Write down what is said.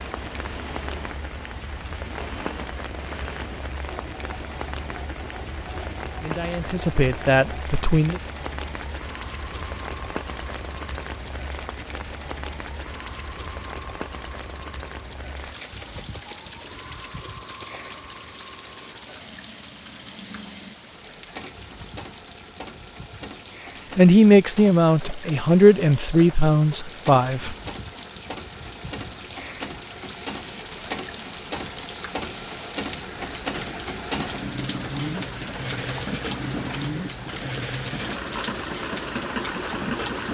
And I anticipate that between and he makes the amount 103 pounds 5.